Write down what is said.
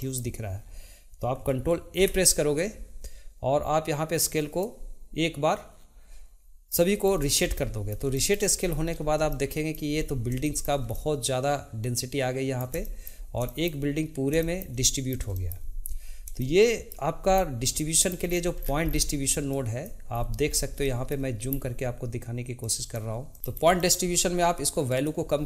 Diffuse दिख रहा है। तो आप कंट्रोल ए प्रेस करोगे और आप यहाँ पे स्केल को एक बार सभी को रीसेट कर दोगे। तो रीसेट स्केल होने के बाद आप देखेंगे कि ये तो बिल्डिंग्स का बहुत ज़्यादा डेंसिटी आ गई यहाँ पे और एक बिल्डिंग पूरे में डिस्ट्रीब्यूट हो गया। तो ये आपका डिस्ट्रीब्यूशन के लिए जो पॉइंट डिस्ट्रीब्यूशन नोड है आप देख सकते हो। यहाँ पे मैं जूम करके आपको दिखाने की कोशिश कर रहा हूँ। तो पॉइंट डिस्ट्रीब्यूशन में आप इसको वैल्यू को कम